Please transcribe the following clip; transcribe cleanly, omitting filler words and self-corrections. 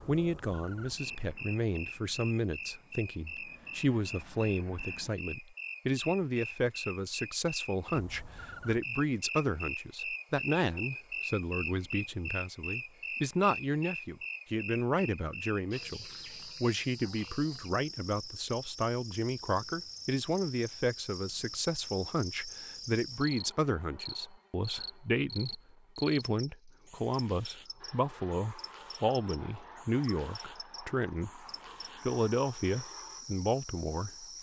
When he had gone, Mrs. Pet remained for some minutes thinking. She was aflame with excitement. It is one of the effects of a successful hunch that it breeds other hunches. "That man," said Lord Wisbeach impassively, "is not your nephew." He had been right about Jerry Mitchell. Was she to be proved right about the self-styled Jimmy Crocker? It is one of the effects of a successful hunch that it breeds other hunches. Dayton, Cleveland, Columbus, Buffalo, Albany, New York, Trenton, Philadelphia, and Baltimore